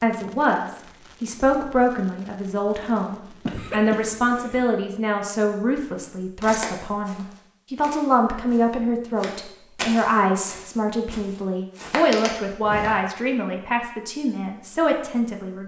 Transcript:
As it was, he spoke brokenly of his old home, and the responsibilities now so ruthlessly thrust upon him. She felt a lump coming up in her throat, and her eyes smarted painfully. The boy looked with wide eyes dreamily past the two men so attentively regarding him.